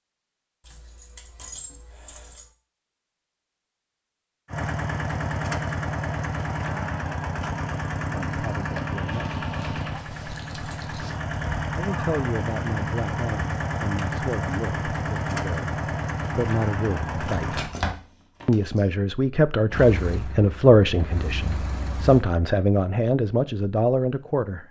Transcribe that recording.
I will tell you about my black eye and my swollen lip if you will, but not a word of fight. In these measures, we kept our treasury in a flourishing condition, sometimes having on hand as much as $1.25.